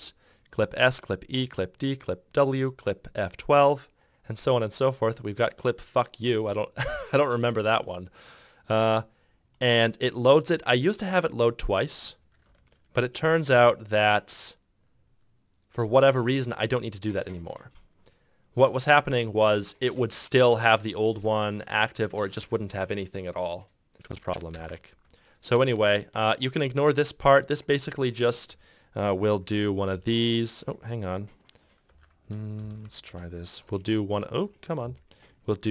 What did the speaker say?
clip S, clip E, clip D, clip W, clip F12, and so on and so forth. We've got clip fuck you. I don't remember that one. And it loads it. I used to have it load twice, but it turns out that for whatever reason I don't need to do that anymore. What was happening was it would still have the old one active, or it just wouldn't have anything at all, which was problematic. So anyway, you can ignore this part. This basically just will do one of these. Oh, hang on. Let's try this. We'll do one. Oh, come on. We'll do